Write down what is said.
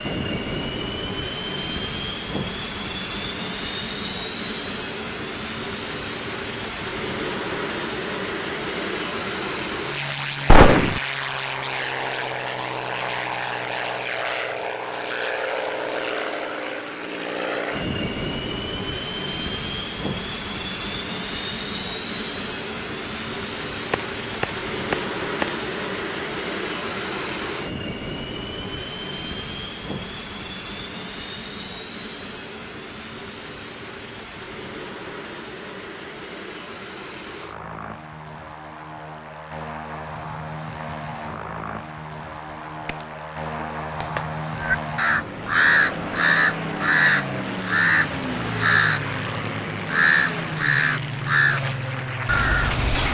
(no speech)